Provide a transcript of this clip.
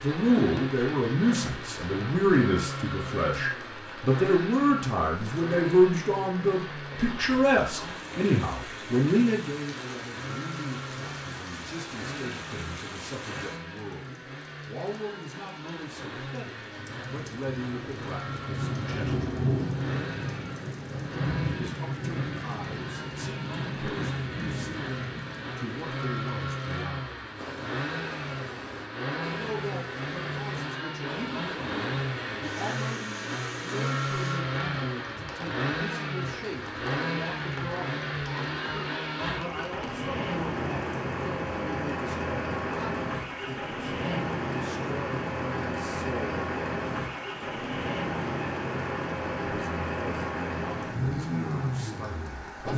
As a rule, they were a nuisance and a weariness to the flesh, but there were times when they verged on the picturesque. Anyhow, when Lena gave a rather gloomy account of the existing state of things in the suffragette world, Waldo was not merely sympathetic, but ready with the practical suggestion. His upturned eyes seemed to pierce the blue ceiling to what there was beyond. I know that for causes which are hidden from you, the Almighty may permit the world to take a visible shape and act abroad upon earth. But I also know that He may destroy capital things, destroy man's soul. There was a noise in the mouth, and his hearers started.